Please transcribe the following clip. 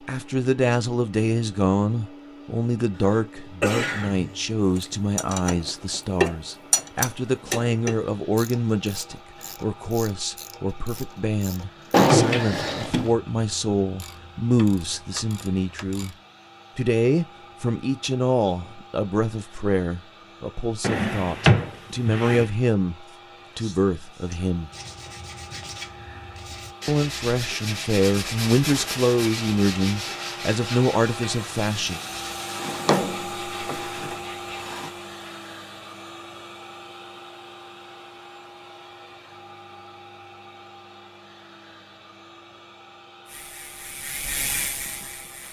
After the dazzle of day is gone, only the dark, dark night shows to my eyes the stars. After the clangor of organ majestic, or chorus, or perfect band, silent athwart my soul, moves the symphony true. Today, from each and all, a breath of prayer, a pulse of thought, to memory of him, to birth of him. Full and fresh and fair, from winter's close emerging, as if no artifice of fashion